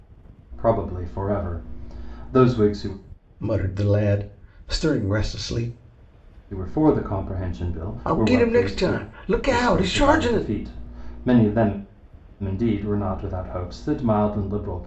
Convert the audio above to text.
Probably forever. Those Whigs who... muttered the lad, stirring restlessly. Who were for the Comprehension Bill... I'll get him next time. Look out, he's charging it. Many of them, indeed, were not without hopes that mild and liberal